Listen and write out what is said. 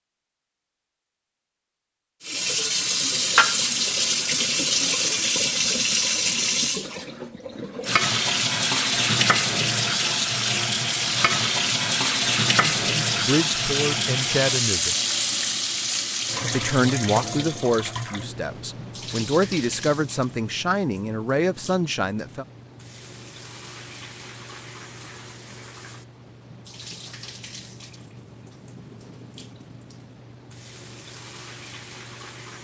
Bridgeport and Chattanooga. They turned and walked through the forest a few steps, when Dorothy discovered something shining in a ray of sunshine that fell.